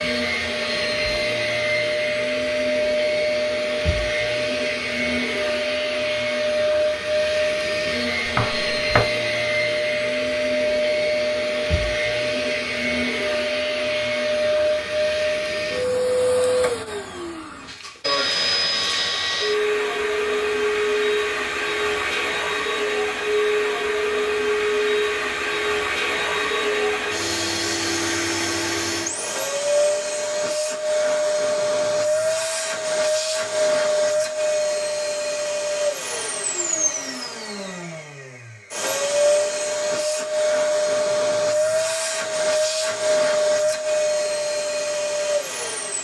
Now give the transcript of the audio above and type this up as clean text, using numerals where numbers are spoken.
(no speech)